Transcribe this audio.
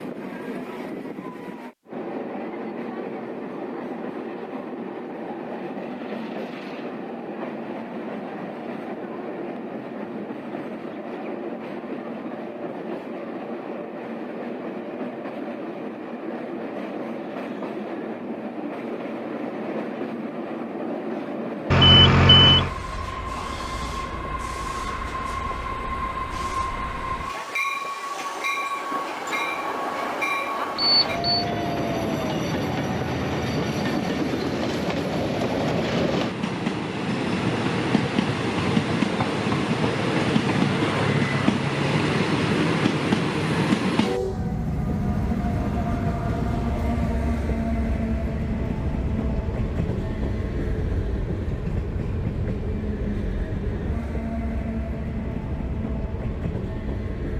(no speech)